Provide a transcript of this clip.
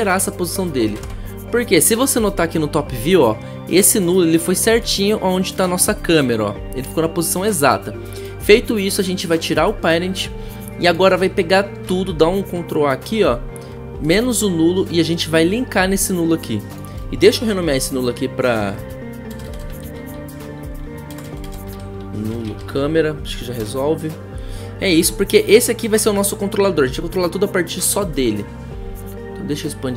essa posição dele. Porque se você notar aqui no top view, ó, esse nulo ele foi certinho onde está a nossa câmera, ó. Ele ficou na posição exata. Feito isso, a gente vai tirar o parent e agora vai pegar tudo, dar um Ctrl A aqui, ó, menos o nulo, e a gente vai linkar nesse nulo aqui. E deixa eu renomear esse nulo aqui para nulo câmera, acho que já resolve. É isso, porque esse aqui vai ser o nosso controlador. A gente vai controlar tudo a partir só dele. Então deixa eu expandir